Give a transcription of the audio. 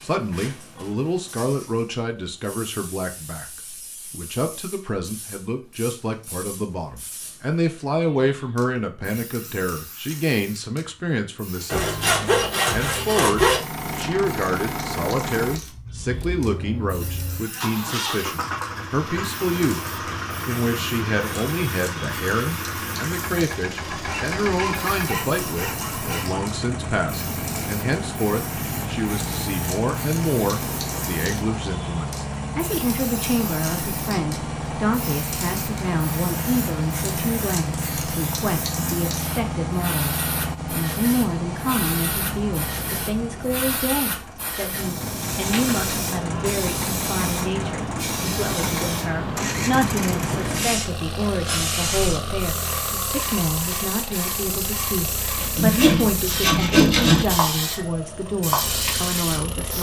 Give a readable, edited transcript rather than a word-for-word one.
Suddenly, a little scarlet roach-eye discovers her black back, which up to the present had looked just like part of the bottom, and they fly away from her in a panic of terror. She gained some experience from this incident, and forward, she regarded solitary, sickly-looking Roach with keen suspicion. Her peaceful youth, in which she had only had the heron and the crayfish and her own kind to fight with, had long since passed, and henceforth she was to see more and more of the angler's implements. As he entered the chamber of his friend, Dantes cast around one eager and searching glance in quest of the expected marvel. Nothing more than common met his view. The thing was clearly dead, said he, and you must have had a very confined nature, as well as a good heart, not to have suspected the origin of the whole affair. The sick man was not yet able to speak, but he pointed with anxiety towards the door. Eleanor, with a